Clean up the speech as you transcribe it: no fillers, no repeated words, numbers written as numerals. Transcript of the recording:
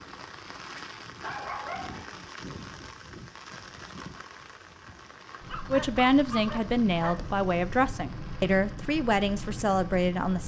which a band of zinc had been nailed by way of dressing. Later, 3 weddings were celebrated on the